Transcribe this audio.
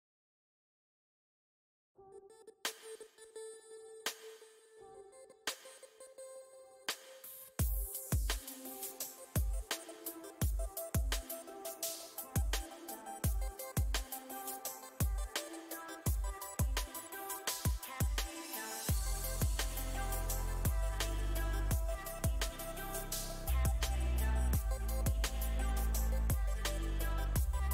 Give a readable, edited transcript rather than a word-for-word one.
(no speech)